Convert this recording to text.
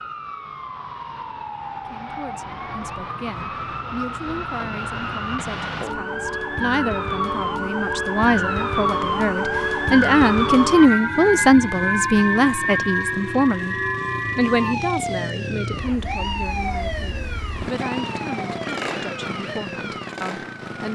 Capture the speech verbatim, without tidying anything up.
Came towards him and spoke again. Mutual inquiries on common subjects passed, neither of them probably much the wiser for what they heard, and Anne continuing fully sensible of his being less at ease than formerly. And when he does marry, you may depend upon hearing my opinion, but I am determined not to judge him beforehand.